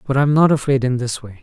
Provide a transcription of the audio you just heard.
But I'm not afraid in this way.